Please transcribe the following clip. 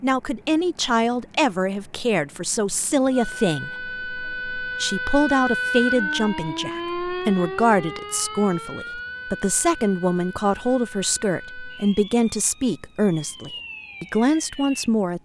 Now, could any child ever have cared for so silly a thing? She pulled out a faded jumping jack and regarded it scornfully. But the second woman caught hold of her skirt and began to speak earnestly. He glanced once more at